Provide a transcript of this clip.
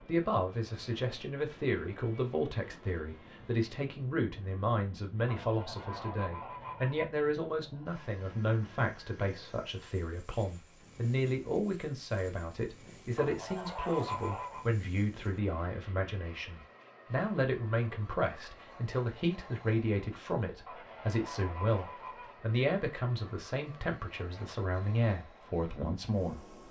The above is a suggestion of a theory called the vortex theory that is taking root in the minds of many philosophers today, and yet there is almost nothing of known facts to base such a theory upon, and nearly all we can say about it is that it seems plausible when viewed through the eye of imagination. Now let it remain compressed until the heat has radiated from it, as it soon will, and the air becomes of the same temperature as the surrounding air, for it wants more.